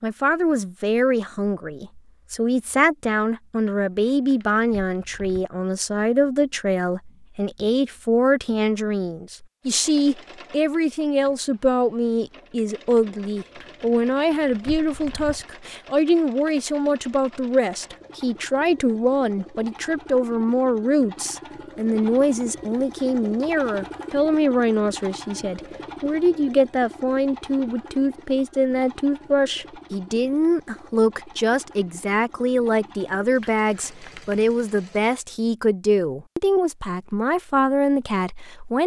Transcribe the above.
My father was very hungry, so he sat down under a baby banyan tree on the side of the trail and ate 4 tangerines. You see, everything else about me is ugly, but when I had a beautiful tusk, I didn't worry so much about the rest. He tried to run, but he tripped over more roots, and the noises only came nearer. "Tell me, Rhinoceros," he said, "where did you get that fine tube with toothpaste and that toothbrush?" It didn't look just exactly like the other bags, but it was the best he could do. Everything was packed. My father and the cat went